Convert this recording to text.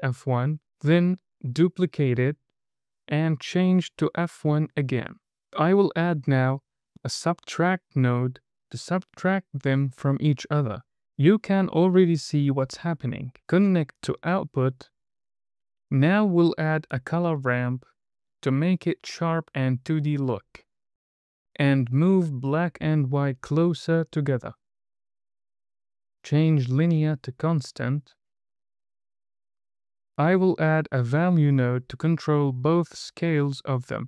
F1, then duplicate it and change to F1 again. I will add now a subtract node to subtract them from each other. You can already see what's happening. Connect to output. Now we'll add a color ramp to make it sharp and 2D look. And move black and white closer together. Change linear to constant. I will add a value node to control both scales of them.